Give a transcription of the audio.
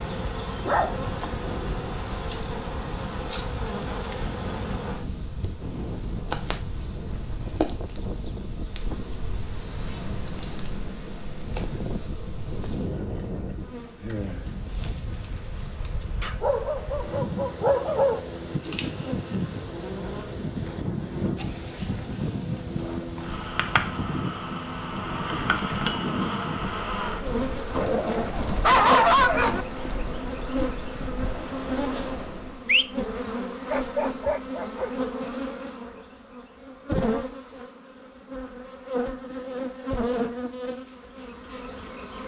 (no speech)